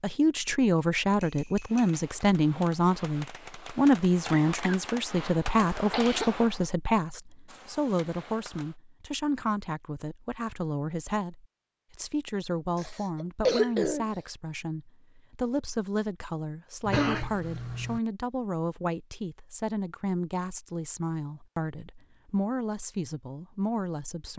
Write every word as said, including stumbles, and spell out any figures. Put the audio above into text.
A huge tree overshadowed it, with limbs extending horizontally. One of these ran transversely to the path over which the horses had passed, so low that a horseman, to shun contact with it, would have to lower his head. Its features are well formed, but wearing a sad expression. The lips of livid color, slightly parted, showing a double row of white teeth set in a grim, ghastly smile, parted, more or less feasible, more or less absurd.